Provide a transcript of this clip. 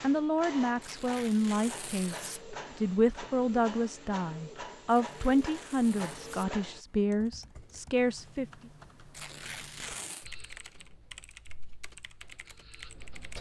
And the Lord Maxwell in like case did with Earl Douglas die. Of 20,000 Scottish spears, scarce 50.